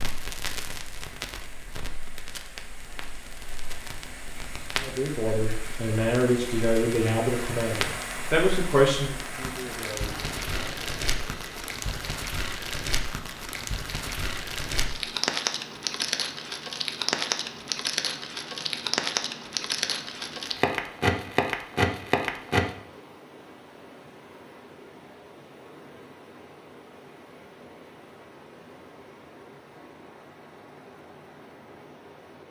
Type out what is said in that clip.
Water and marriage together with the Albert command. That was the question.